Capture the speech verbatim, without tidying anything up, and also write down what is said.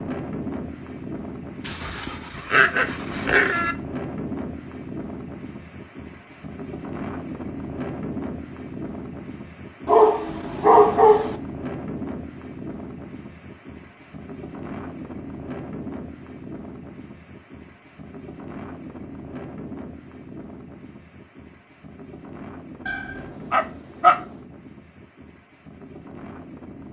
(no speech)